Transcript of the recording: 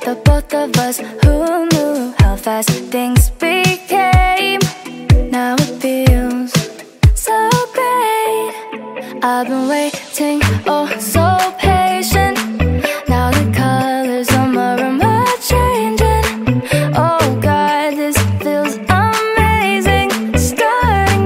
The both of us who knew how fast things became. Now it feels so great. I've been waiting, oh so patient. Now the colors on my room are changing. Oh God, this feels